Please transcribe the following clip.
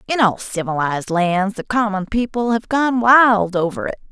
In all civilized lands, the common people have gone wild over it.